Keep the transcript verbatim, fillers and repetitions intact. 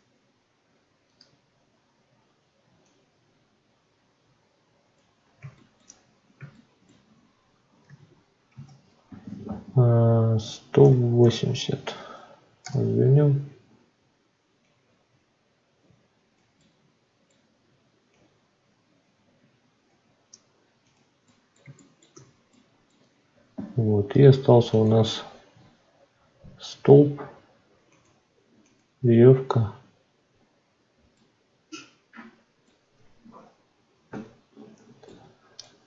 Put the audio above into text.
сто восемьдесят развернем. Вот, и остался у нас столб, веревка,